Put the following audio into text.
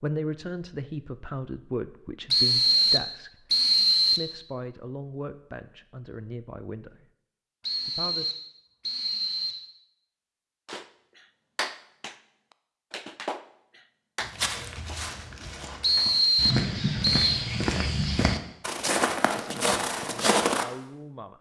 When they returned to the heap of powdered wood which had been his desk, Smith spied a long workbench under a nearby window. The powdered...